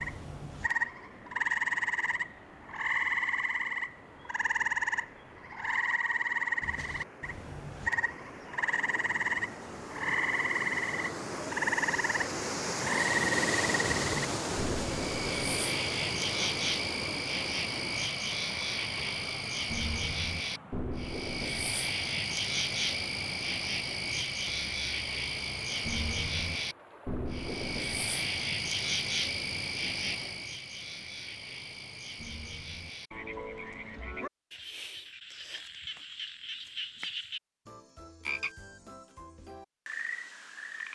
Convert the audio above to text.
(no speech)